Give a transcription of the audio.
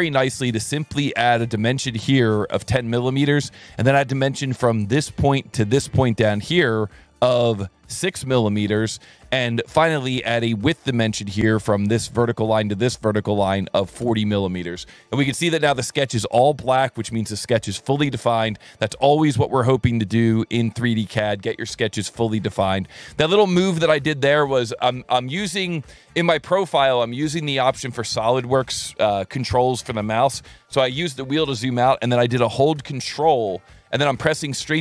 nicely to simply add a dimension here of 10 millimeters, and then add dimension from this point to this point down here of 6 millimeters, and finally add a width dimension here from this vertical line to this vertical line of 40 millimeters. And we can see that now the sketch is all black, which means the sketch is fully defined. That's always what we're hoping to do in 3D CAD, get your sketches fully defined. That little move that I did there was I'm using, in my profile, I'm using the option for SolidWorks controls for the mouse. So I used the wheel to zoom out, and then I did a hold control, and then I'm pressing straight